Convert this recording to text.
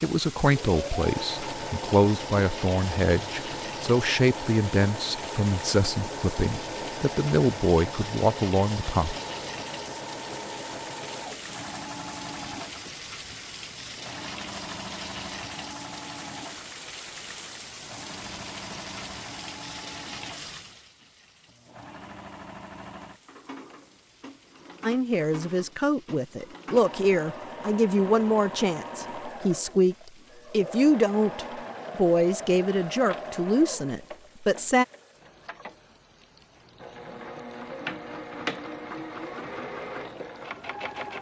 It was a quaint old place, enclosed by a thorn hedge, so shapely and dense from incessant clipping that the mill boy could walk along the top. Hairs of his coat with it. Look here, I give you one more chance, he squeaked. If you don't... Boys gave it a jerk to loosen it, but sat...